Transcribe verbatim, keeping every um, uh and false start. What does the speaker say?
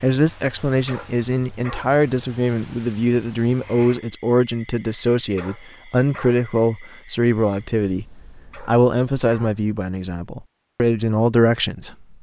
as this explanation is in entire disagreement with the view that the dream owes its origin to dissociated, uncritical cerebral activity. I will emphasize my view by an example. In all directions.